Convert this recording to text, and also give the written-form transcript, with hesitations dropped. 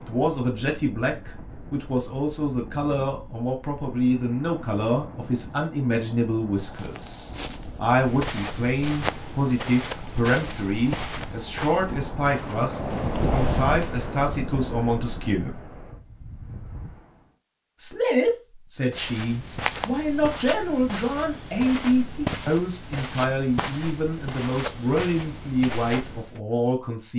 It was of a jetty black, which was also the color, or more probably the no color, of his unimaginable whiskers. I would be plain, positive, peremptory, as short as pie-crust, as concise as Tacitus or Montesquieu. "Smith," said she, "why not General John A.B.C.?" Most entirely even and the most brilliantly right of all conceived